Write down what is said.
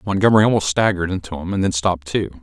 Montgomery almost staggered into him and then stopped too.